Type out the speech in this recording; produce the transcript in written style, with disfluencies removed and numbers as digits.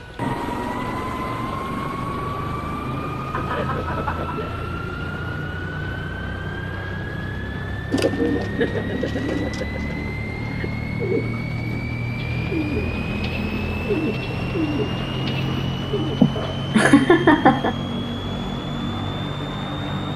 (no speech)